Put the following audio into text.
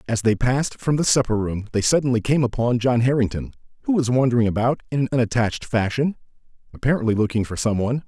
As they passed from the supper room, they suddenly came upon John Harrington, who was wandering about in an unattached fashion, apparently looking for someone.